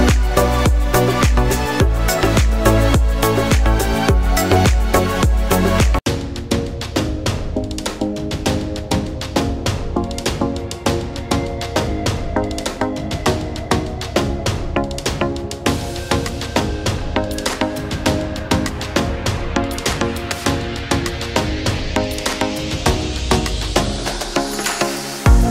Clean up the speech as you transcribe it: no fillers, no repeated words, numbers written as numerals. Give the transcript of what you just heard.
(no speech)